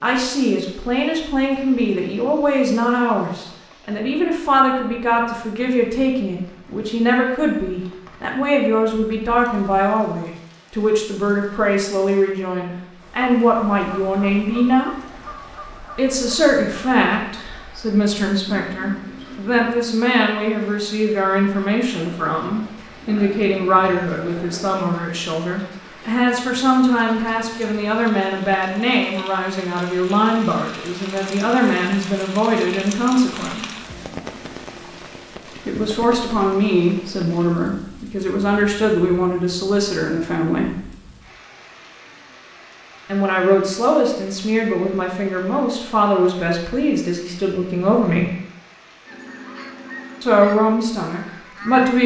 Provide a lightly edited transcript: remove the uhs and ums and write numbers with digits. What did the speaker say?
I see as plain can be that your way is not ours, and that even if Father could be got to forgive your taking it, which he never could be, that way of yours would be darkened by our way. To which the bird of prey slowly rejoined, "And what might your name be now?" "It's a certain fact," said Mr. Inspector, "that this man we have received our information from," indicating Riderhood with his thumb over his shoulder, "has for some time past given the other man a bad name arising out of your line barges, and that the other man has been avoided in consequence." "It was forced upon me," said Mortimer, "because it was understood that we wanted a solicitor in the family. And when I rode slowest and smeared but with my finger most, Father was best pleased as he stood looking over me. So, rum stomach. But to be